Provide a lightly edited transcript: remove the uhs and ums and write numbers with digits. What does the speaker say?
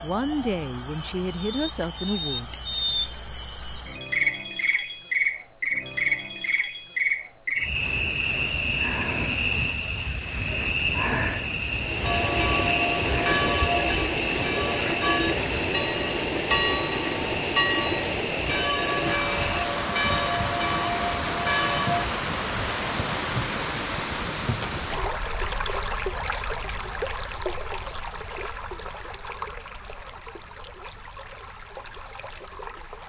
One day, when she had hid herself in a wood,